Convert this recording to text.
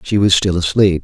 She was still asleep.